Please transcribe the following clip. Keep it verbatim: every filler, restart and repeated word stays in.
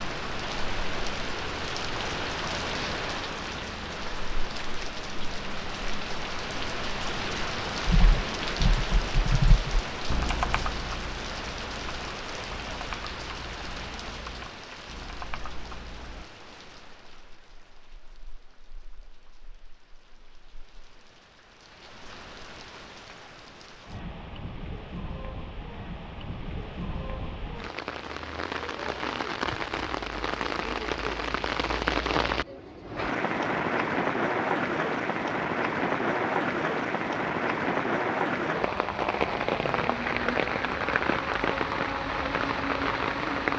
(no speech)